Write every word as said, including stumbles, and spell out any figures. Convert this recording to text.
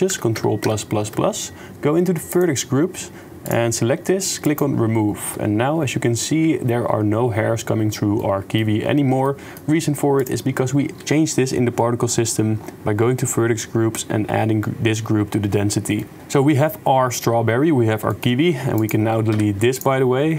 Just Control plus plus plus, go into the vertex groups and select this, click on remove. And now, as you can see, there are no hairs coming through our kiwi anymore. Reason for it is because we changed this in the particle system by going to vertex groups and adding this group to the density. So we have our strawberry, we have our kiwi, and we can now delete this, by the way.